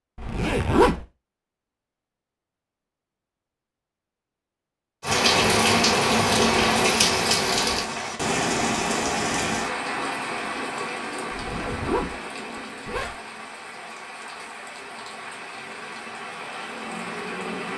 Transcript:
(no speech)